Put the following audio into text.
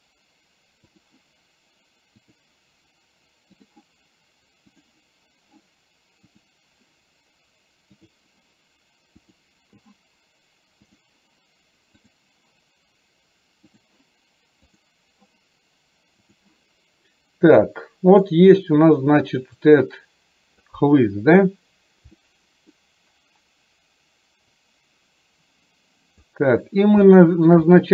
Так, вот есть у нас, значит, вот этот хлыст, да? Так, и мы назначаем